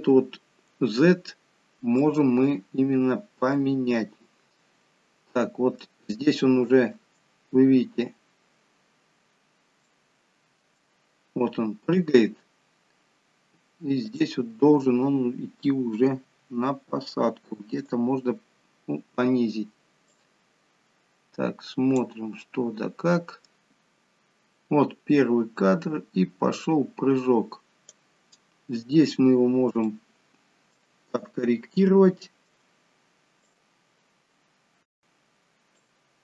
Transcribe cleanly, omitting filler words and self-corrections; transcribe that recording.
вот Z можем мы именно поменять. Так, вот здесь он уже, вы видите, вот он прыгает. И здесь вот должен он идти уже на посадку. Где-то можно понизить. Так, смотрим, что да как. Вот первый кадр и пошел прыжок. Здесь мы его можем подкорректировать.